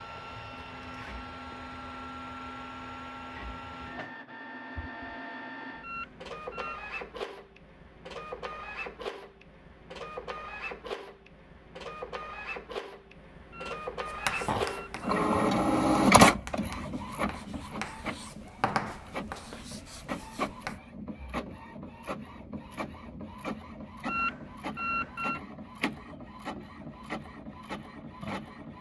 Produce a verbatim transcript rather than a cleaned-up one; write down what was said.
(no speech)